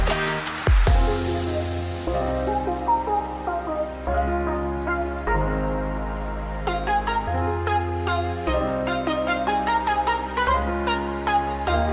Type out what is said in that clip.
(no speech)